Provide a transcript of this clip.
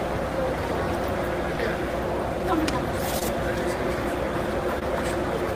(no speech)